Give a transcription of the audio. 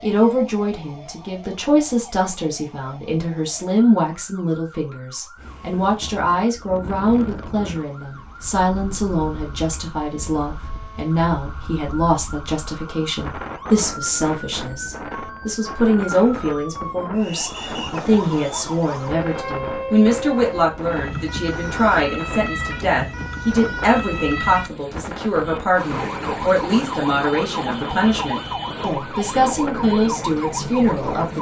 It overjoyed him to give the choicest dusters he found into her slim, waxen little fingers, and watched her eyes grow round with pleasure in them. Silence alone had justified his love, and now he had lost that justification. This was selfishness. This was putting his own feelings before hers, a thing he had sworn never to do. When Mr. Whitlock learned that she had been tried and sentenced to death, he did everything possible to secure her pardon, or at least a moderation of the punishment. Discussing Colonel Stuart's funeral of the